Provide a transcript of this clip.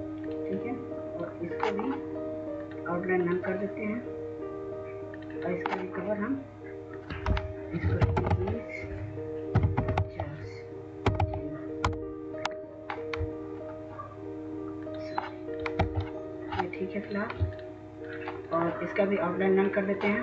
ठीक है। और इसको भी आउटलाइन नन कर देते हैं और इसका भी कवर हम इसको ये ठीक है फिलहाल। और इसका भी आउटलाइन नन कर देते हैं।